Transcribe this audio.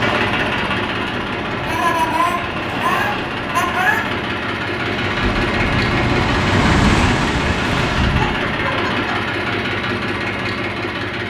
(no speech)